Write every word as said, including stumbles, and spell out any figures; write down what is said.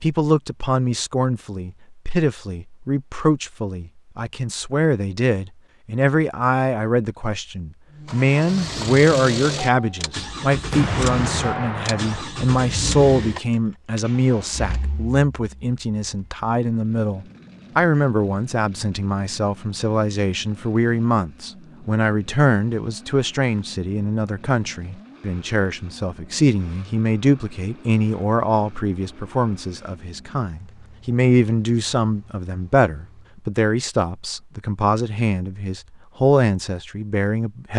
People looked upon me scornfully, pitifully, reproachfully. I can swear they did. In every eye I read the question, "Man, where are your cabbages?" My feet were uncertain and heavy, and my soul became as a meal sack, limp with emptiness and tied in the middle. I remember once absenting myself from civilization for weary months. When I returned, it was to a strange city in another country. And cherish himself exceedingly, he may duplicate any or all previous performances of his kind. He may even do some of them better. But there he stops, the composite hand of his whole ancestry bearing a